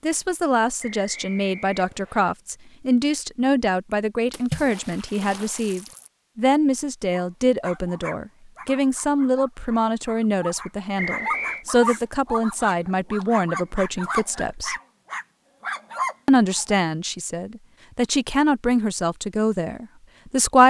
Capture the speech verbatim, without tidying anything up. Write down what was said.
This was the last suggestion made by Doctor Crofts, induced no doubt by the great encouragement he had received. Then Missus Dale did open the door, giving some little premonitory notice with the handle, so that the couple inside might be warned of approaching footsteps. "I understand," she said, "that she cannot bring herself to go there. The squire